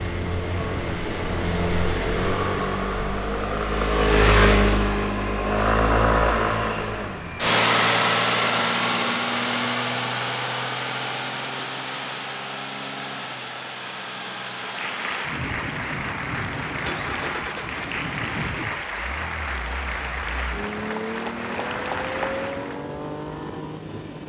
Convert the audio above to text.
(no speech)